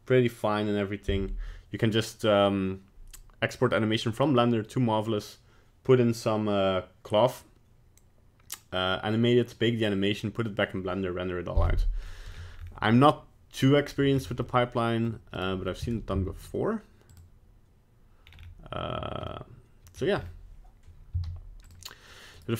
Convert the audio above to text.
pretty fine and everything. You can just export animation from Blender to Marvelous, put in some cloth, animate it, bake the animation, put it back in Blender, render it all out. I'm not too experienced with the pipeline, but I've seen it done before. So yeah. So the